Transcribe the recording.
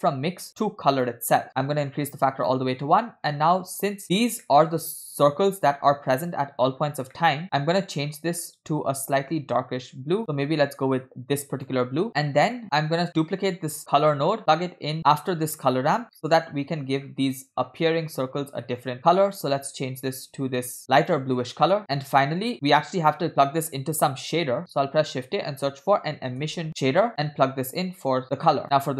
from mixed to colored itself. I'm going to increase the factor all the way to 1. And now since these are the circles that are present at all points of time, I'm going to change this to a slightly darkish blue. So maybe let's go with this particular blue. And then I'm going to duplicate this color node, plug it in after this color ramp so that we can give these appearing circles a different color. So let's change this to this lighter bluish color. And finally, we actually have to plug this into some shader. So I'll press Shift A and search for an emission shader and plug this in for the color. Now for the